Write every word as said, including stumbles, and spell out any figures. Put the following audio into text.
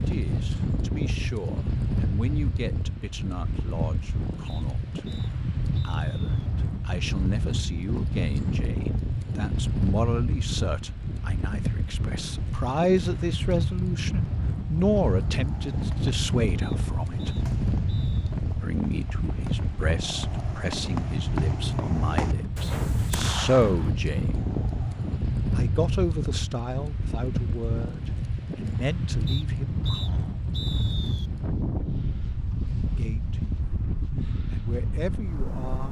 Yes, to be sure. And when you get to Bitternutt Lodge, Connaught, Ireland, I shall never see you again, Jane. That's morally certain. I neither expressed surprise at this resolution, nor attempted to dissuade her from it. Bring me to his breast, pressing his lips on my lips. So, Jane. I got over the stile without a word, and meant to leave him calm. Gave to you, and wherever you are,